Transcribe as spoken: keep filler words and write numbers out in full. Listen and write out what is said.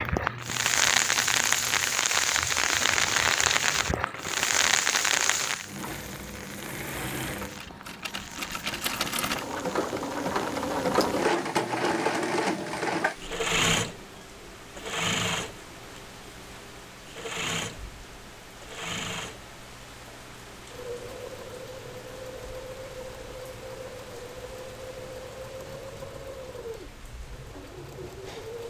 (no speech)